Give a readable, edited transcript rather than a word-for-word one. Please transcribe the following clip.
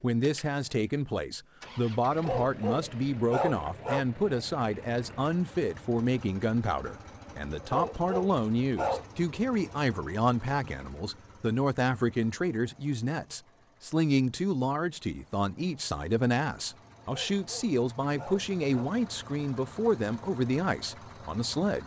When this has taken place, the bottom part must be broken off and put aside as unfit for making gunpowder, and the top part alone used. To carry ivory on pack animals, the North African traders use nets, slinging 2 large teeth on each side of an ass. I'll shoot seals by pushing a white screen before them over the ice on a sled.